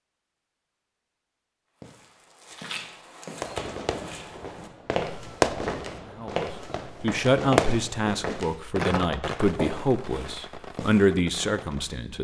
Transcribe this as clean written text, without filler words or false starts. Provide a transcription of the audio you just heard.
To shut up his task book for the night could be hopeless under these circumstances.